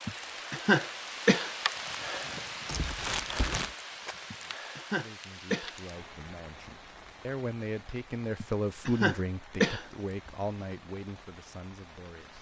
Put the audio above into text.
Throughout the mansion. There, when they had taken their fill of food and drink, they kept awake all night waiting for the sons of Boreas.